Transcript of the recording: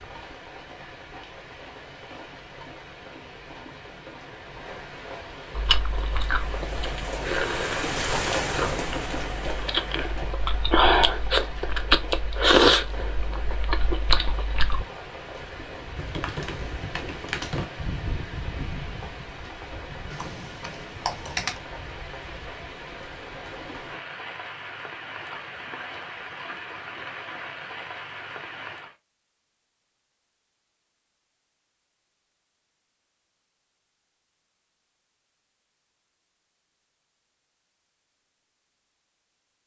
(no speech)